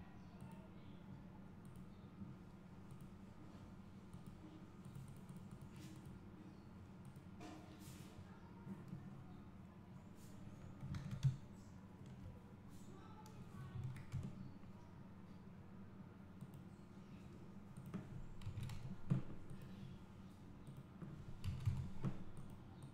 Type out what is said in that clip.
(no speech)